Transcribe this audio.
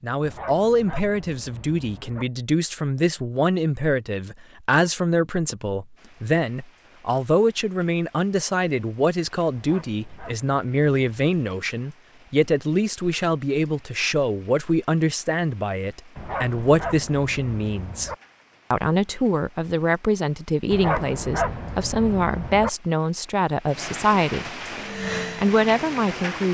Now if all imperatives of duty can be deduced from this one imperative as from their principle, then, although it should remain undecided what is called duty is not merely a vain notion, yet at least we shall be able to show what we understand by it and what this notion means. Out on a tour of the representative eating places of some of our best known strata of society, and whatever my conclusion